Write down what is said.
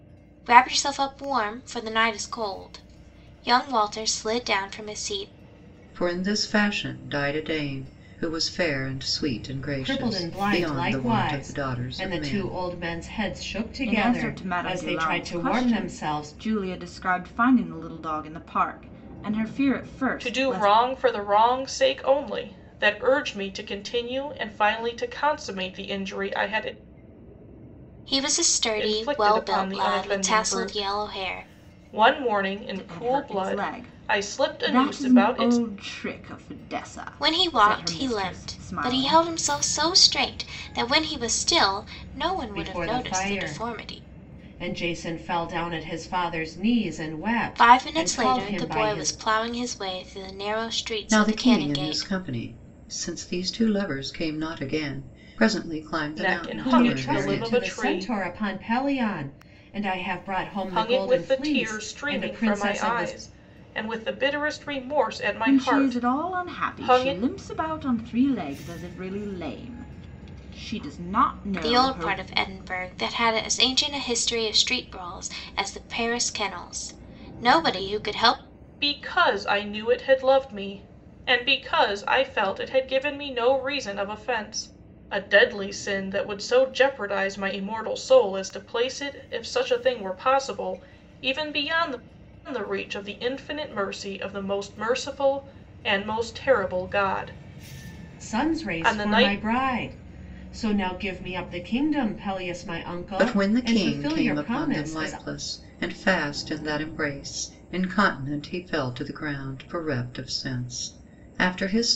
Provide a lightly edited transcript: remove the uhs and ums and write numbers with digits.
Wrap yourself up warm, for the night is cold." Young Walter slid down from his seat. For in this fashion died a dame, who was fair and sweet and gracious, crippled and blind beyond the want of the daughters of men. And the two old men's heads shook together as they tried to warm themselves. Julia described finding the little dog in the park, and her fear at first to do wrong for the wrong's sake only, that urged me to continue and finally to consummate the injury I had He was a sturdy, well-built lad with tousled yellow hair. One morning, in cool blood, I slipped a noose about its old trick of Fidessa. When he walked, he limped, but he held himself so straight that when he was still, no one would have noticed the deformity. And Jason fell down at his father's knees and wept. 5 minutes later, the boy was plowing his way through the narrow streets of the Cannon Gate. Now the king and his company, since these 2 lovers came not again, presently climbed the mountain and hung it to the limb of a tree. Centaur upon Pelion, and I have brought home the golden fleece, with the tears streaming from my eyes, and with the bitterest remorse at my heart. When she is at all unhappy, she limps about on 3 legs as if really lame. She does not know the old part of Edinburgh that had as ancient a history of street brawls as the Paris kennels. Nobody who could help. Because I knew it had loved me, and because I felt it had given me no reason of offense. A deadly sin that would so jeopardize my immortal soul as to place it, if such a thing were possible, even beyond the reach of the infinite mercy of the most merciful and most terrible God. Sun's rays for my bride. So now give me up the kingdom, Peleus my uncle, but when the king came upon them lifeless, and fast in that embrace, incontinent he fell to the ground, bereft of sense. After his